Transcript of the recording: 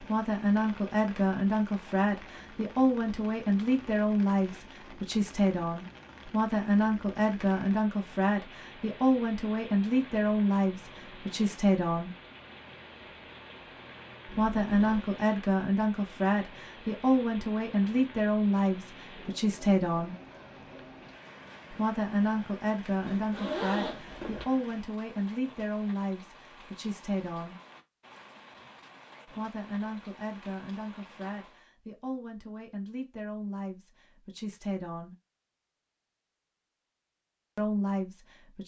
Mother and Uncle Edgar and Uncle Fred, they all went away and lived their own lives, but she stayed on. Mother and Uncle Edgar and Uncle Fred, they all went away and lived their own lives, but she stayed on. Mother and Uncle Edgar and Uncle Fred, they all went away and lived their own lives, but she stayed on. Mother and Uncle Edgar and Uncle Fred, they all went away and lived their own lives, but she stayed on. Mother and Uncle Edgar and Uncle Fred, they all went away and lived their own lives, but she stayed on. Their own lives, but